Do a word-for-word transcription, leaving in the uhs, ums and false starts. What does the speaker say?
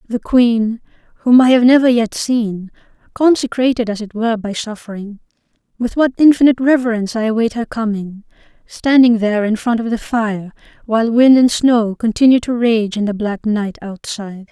The Queen, whom I have never yet seen, consecrated as it were by suffering, with what infinite reverence I await her coming, standing there in front of the fire, while wind and snow continue to rage in the black night outside.